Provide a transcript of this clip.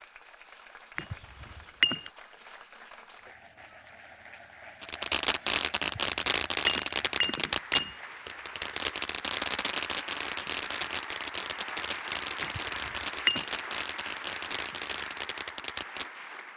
(no speech)